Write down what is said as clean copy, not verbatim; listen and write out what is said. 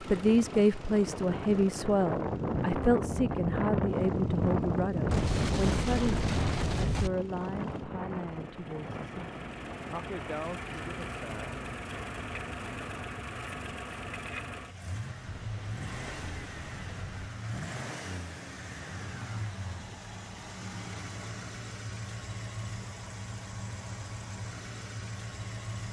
but these gave place to a heavy swell. I felt sick and hardly able to hold the rudder, when suddenly I saw a line of high land towards the south. Halfway down to the different side.